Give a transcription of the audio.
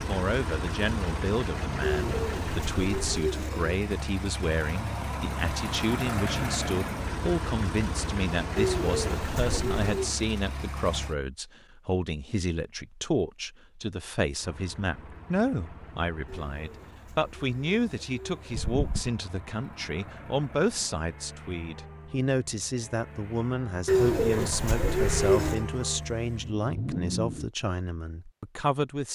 Moreover, the general build of the man, the tweed suit of grey that he was wearing, the attitude in which he stood, all convinced me that this was the person I had seen at the crossroads, holding his electric torch to the face of his map. "No," I replied, "but we knew that he took his walks into the country on both sides Tweed." He notices that the woman has opium smoked herself into a strange likeness of the Chinaman, covered with